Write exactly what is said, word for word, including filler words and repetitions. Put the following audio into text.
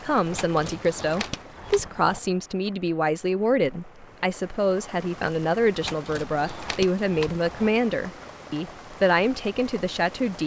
"Come," said Monte Cristo. "This cross seems to me to be wisely awarded. I suppose, had he found another additional vertebra, they would have made him a commander. That I am taken to the Chateau d'If